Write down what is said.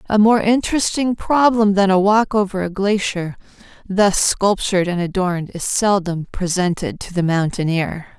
A more interesting problem than a walk over a glacier, thus sculptured and adorned, is seldom presented to the mountaineer.